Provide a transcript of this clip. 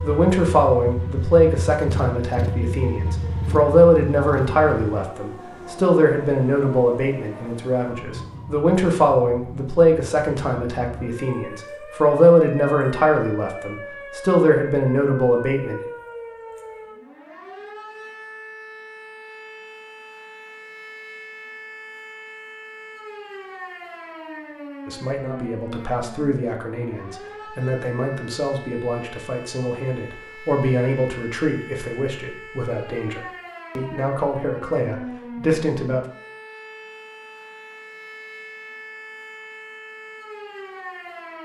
The winter following, the plague a second time attacked the Athenians, for although it had never entirely left them, still there had been a notable abatement in its ravages. The winter following, the plague a second time attacked the Athenians, for although it had never entirely left them, still there had been a notable abatement. This might not be able to pass through the Acarnanians, and that they might themselves be obliged to fight single-handed, or be unable to retreat, if they wished it, without danger. Now called Heraclea, distant about